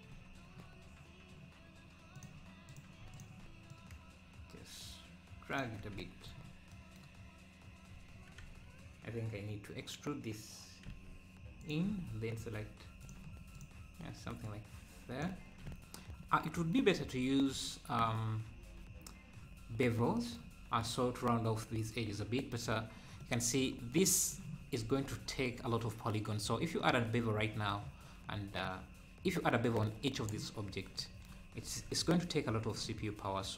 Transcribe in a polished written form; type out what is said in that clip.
Just drag it a bit. I think I need to extrude this in, then select something like that. It would be better to use bevels so to round off these edges a bit, but you can see this is going to take a lot of polygons. So if you add a bevel right now, and if you add a bevel on each of these objects, it's going to take a lot of CPU power. So